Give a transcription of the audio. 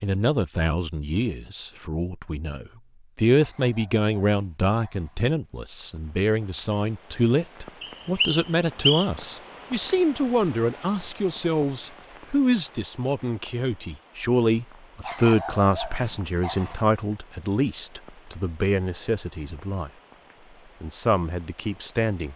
In another 1,000 years, for aught we know, the earth may be going round dark and tenantless and bearing the sign "To Let." What does it matter to us? You seem to wonder and ask yourselves, who is this modern Quixote? Surely a third-class passenger is entitled, at least, to the bare necessities of life, and some had to keep standing